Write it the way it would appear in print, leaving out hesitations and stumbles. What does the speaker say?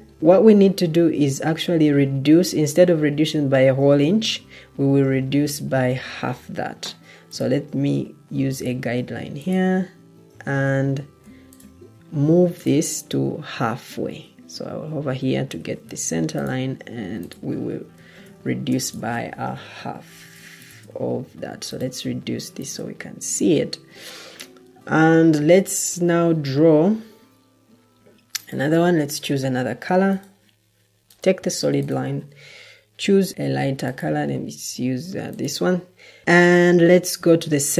what we need to do is actually reduce, instead of reducing by a whole inch, we will reduce by half that. So let me use a guideline here and move this to halfway. So I will hover here to get the center line, and we will reduce by a half of that. So let's reduce this so we can see it. And let's now draw another one. Let's choose another color. Take the solid line, choose a lighter color, and let's use this one. And let's go to the